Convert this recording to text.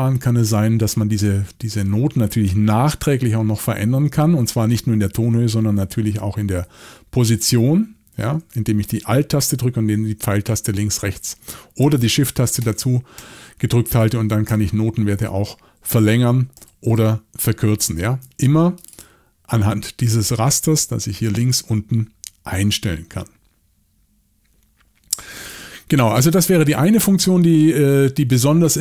kann es sein, dass man diese Noten natürlich nachträglich auch noch verändern kann. Und zwar nicht nur in der Tonhöhe, sondern natürlich auch in der Position. Ja, indem ich die Alt-Taste drücke und die Pfeiltaste links, rechts oder die Shift-Taste dazu gedrückt halte und dann kann ich Notenwerte auch verlängern oder verkürzen. Ja, immer anhand dieses Rasters, das ich hier links unten einstellen kann. Genau, also das wäre die eine Funktion, die besonders